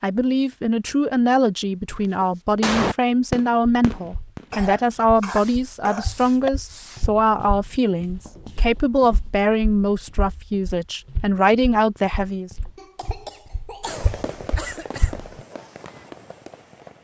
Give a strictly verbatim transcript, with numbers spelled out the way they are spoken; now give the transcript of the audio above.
I believe in a true analogy between our bodily frames and our mental, and that as our bodies are the strongest, so are our feelings, capable of bearing most rough usage and riding out the heaviest.